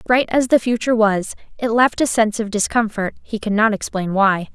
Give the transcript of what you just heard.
Bright as the future was, it left a sense of discomfort. He could not explain why.